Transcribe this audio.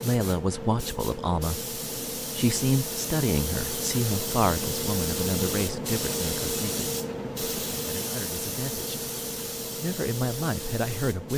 Layla was watchful of Alma. She seemed studying her to see how far this woman of another race differed from her cosmica, and at her disadvantage. Never in my life had I heard of